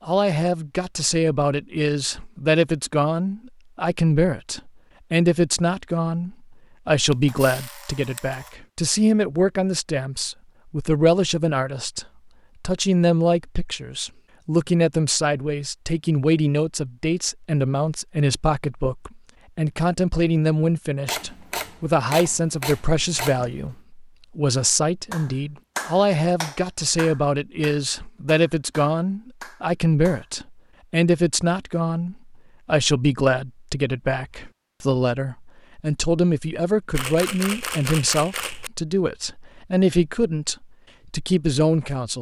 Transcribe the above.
All I have got to say about it is that if it's gone, I can bear it. And if it's not gone, I shall be glad to get it back. To see him at work on the stamps, with the relish of an artist, touching them like pictures, looking at them sideways, taking weighty notes of dates and amounts in his pocketbook, and contemplating them when finished, with a high sense of their precious value, was a sight indeed. All I have got to say about it is that if it's gone, I can bear it. And if it's not gone, I shall be glad to get it back. The letter, and told him if he ever could write me and himself, to do it, and if he couldn't, to keep his own counsel.